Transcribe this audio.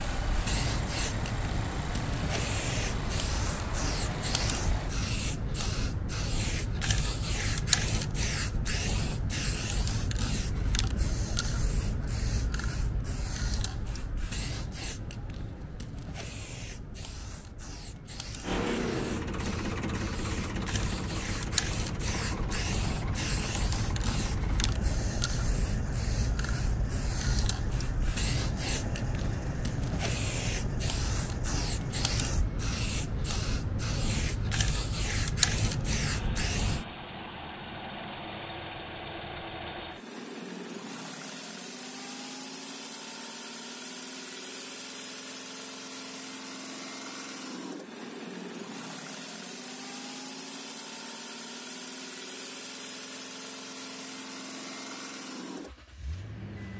(no speech)